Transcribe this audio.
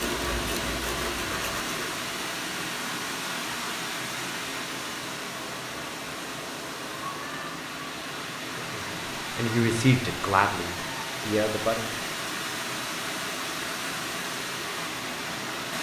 And he received it gladly. Yeah, the button.